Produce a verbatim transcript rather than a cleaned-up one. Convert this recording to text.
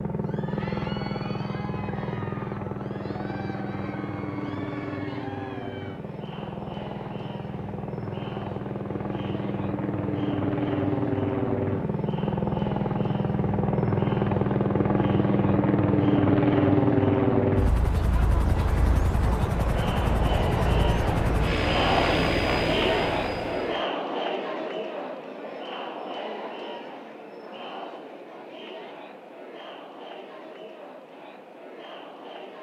(no speech)